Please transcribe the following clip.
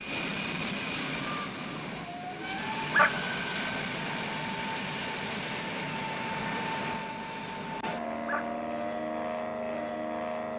(no speech)